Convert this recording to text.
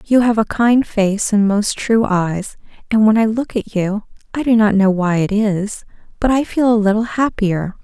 You have a kind face and most true eyes, and when I look at you, I do not know why it is, but I feel a little happier.